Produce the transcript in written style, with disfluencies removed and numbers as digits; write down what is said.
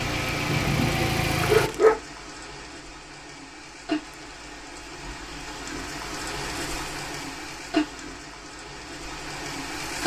(no speech)